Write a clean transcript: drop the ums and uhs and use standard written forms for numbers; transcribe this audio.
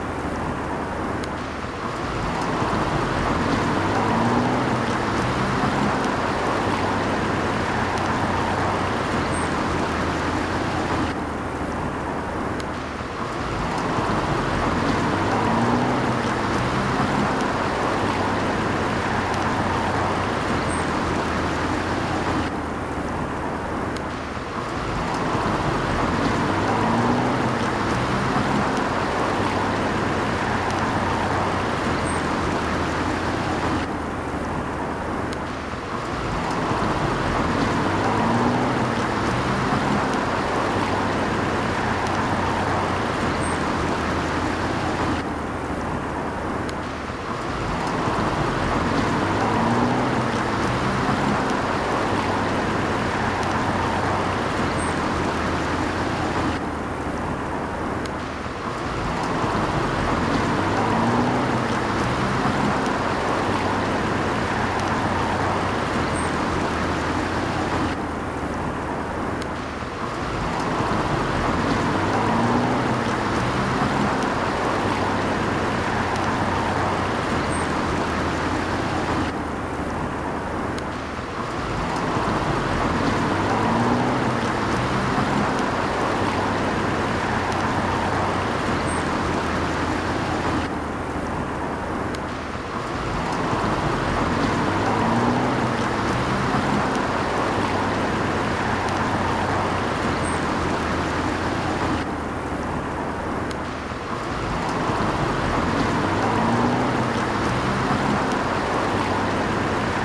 (no speech)